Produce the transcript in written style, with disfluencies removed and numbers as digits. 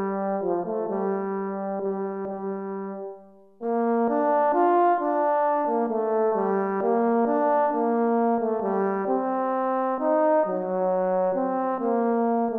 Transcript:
(no speech)